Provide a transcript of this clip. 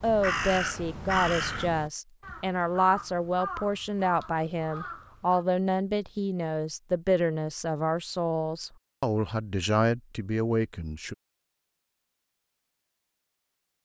Oh, Bessy, God is just, and our lots are well portioned out by him, although none but he knows the bitterness of our souls. Saul had desired to be awakened